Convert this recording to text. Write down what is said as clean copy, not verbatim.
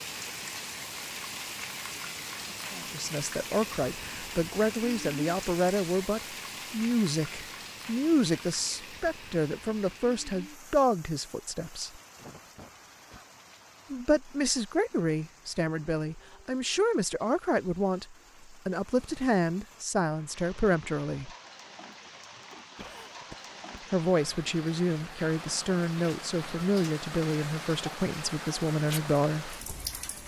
Consciousness that Arkwright, the Gregories, and the operetta were but music. Music, the spectre that from the first had dogged his footsteps. "But, Mrs. Gregory," stammered Billy, "I'm sure Mr. Arkwright would want—" An uplifted hand silenced her peremptorily. Her voice, when she resumed, carried the stern note so familiar to Billy in her first acquaintance with this woman and her daughter.